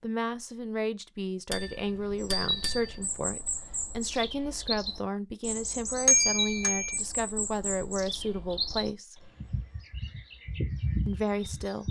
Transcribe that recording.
The mass of enraged bees darted angrily around, searching for it, and striking the scrub thorn began a temporary settling there to discover whether it were a suitable place. And very still,